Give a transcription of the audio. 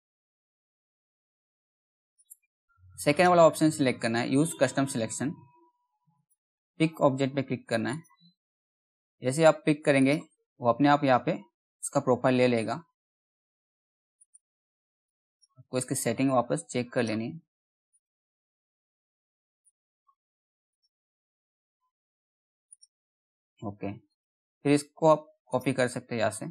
Second वाला option select करना है, use custom selection, pick object पे क्लिक करना है। जैसे आप पिक करेंगे वो अपने आप यहाँ पे उसका प्रोफाइल ले लेगा। आपको इसकी सेटिंग वापस चेक कर लेनी है। ओके, फिर इसको आप कॉपी कर सकते हैं यहाँ से।